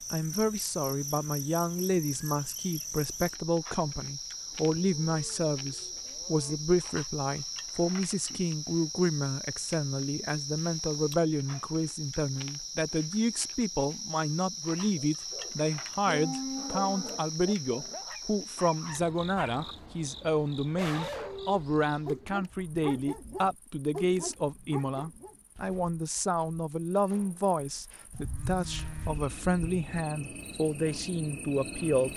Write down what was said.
I'm very sorry, but my young ladies must keep respectable company, or leave my service, was the brief reply, for Mrs. King grew grimmer externally as the mental rebellion increased internally. That the Duke's people might not relieve it, they hired Count Alberigo, who from Zagonara, his own domain, overran the country daily up to the gates of Imola. I want the sound of a loving voice, the touch of a friendly hand, for they seem to appeal